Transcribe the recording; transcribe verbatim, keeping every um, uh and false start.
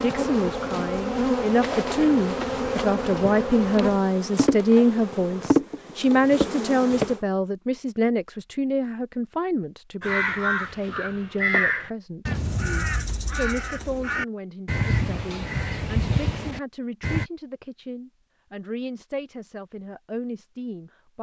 Dixon was crying, enough for two, but after wiping her eyes and steadying her voice, she managed to tell Mister Bell that Missus Lennox was too near her confinement to be able to undertake any journey at present. So Mister Thornton went into the study, and Dixon had to retreat into the kitchen and reinstate herself in her own esteem by